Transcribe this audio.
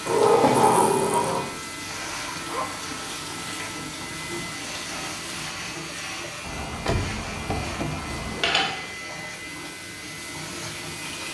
(no speech)